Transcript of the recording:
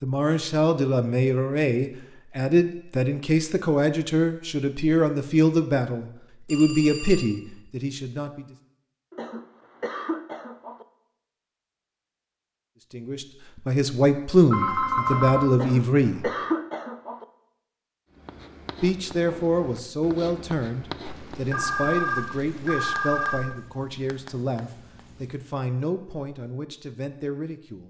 The Maréchal de la Meilleraie added that in case the coadjutor should appear on the field of battle, it would be a pity that he should not be distinguished by his white plume at the Battle of Ivry. The speech, therefore, was so well turned that in spite of the great wish felt by the courtiers to laugh, they could find no point on which to vent their ridicule.